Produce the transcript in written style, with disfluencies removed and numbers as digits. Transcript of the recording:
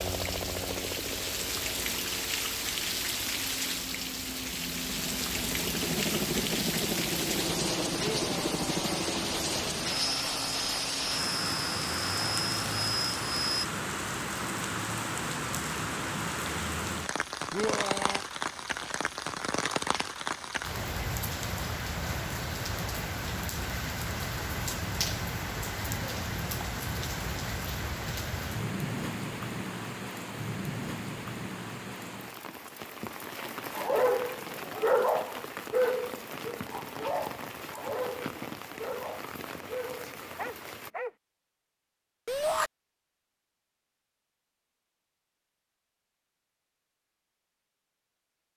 (no speech)